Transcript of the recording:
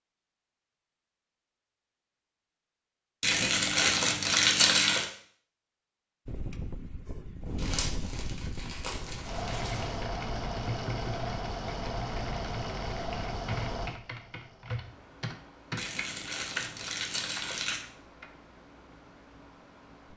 (no speech)